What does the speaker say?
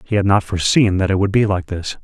He had not foreseen that it would be like this.